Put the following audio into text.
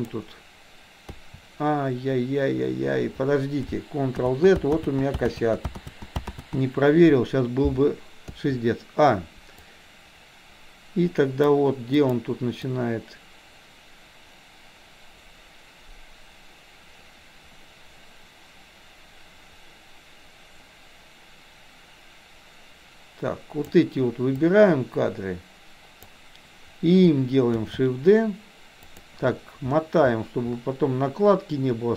Тут. Ай-яй-яй-яй-яй. Подождите. Ctrl-Z. Вот у меня косяк. Не проверил. Сейчас был бы шиздец. И тогда вот где он тут начинает. Так, вот эти вот выбираем кадры. И им делаем Shift-D. Так, мотаем, чтобы потом накладки не было.